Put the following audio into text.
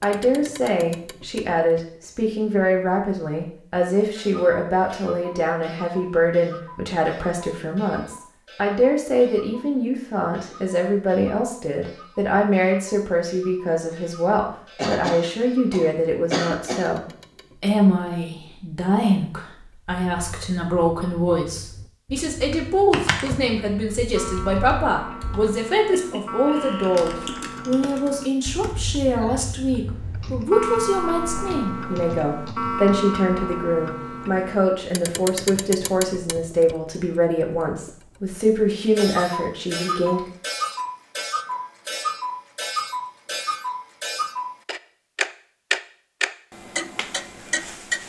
I dare say," she added, speaking very rapidly, as if she were about to lay down a heavy burden which had oppressed her for months, "I dare say that even you thought, as everybody else did, that I married Sir Percy because of his wealth. But I assure you, dear, that it was not so." "Am I dying?" I asked in a broken voice. Mrs. Eddie Bowles, whose name had been suggested by Papa, was the fattest of all the dolls. "When I was in Shropshire last week, what was your man's name?" "You may go." Then she turned to the groom. "My coach and the 4 swiftest horses in the stable to be ready at once." With superhuman effort, she regained